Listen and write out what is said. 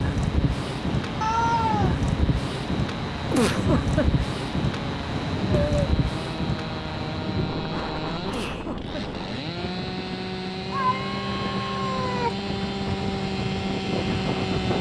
(no speech)